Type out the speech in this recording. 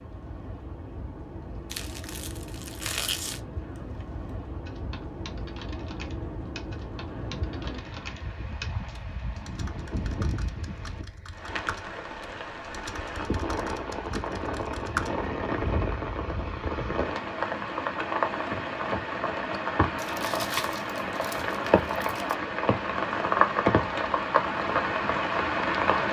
(no speech)